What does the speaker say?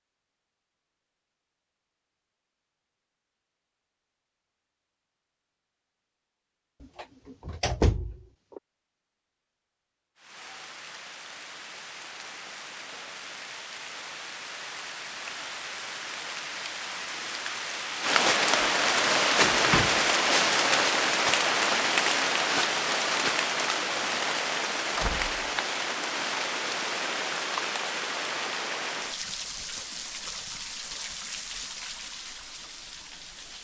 (no speech)